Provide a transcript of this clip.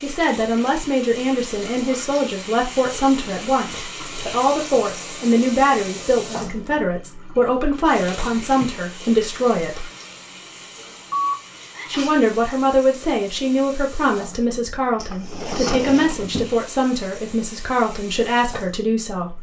He said that unless Major Anderson and his soldiers left Fort Sumter at once, that all the force, and the new batteries built by the Confederates, would open fire upon Sumter and destroy it. She wondered what her mother would say if she knew of her promise to Mrs. Carleton to take a message to Fort Sumter if Mrs. Carleton should ask her to do so.